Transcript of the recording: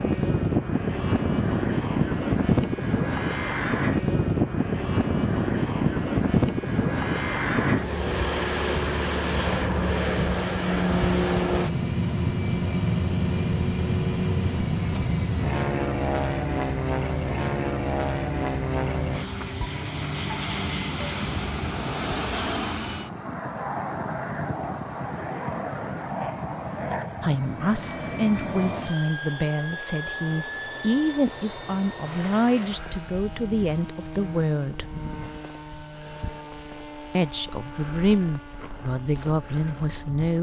I must and will find the bell, said he, even if I'm obliged to go to the end of the world. Edge of the brim, but the goblin was no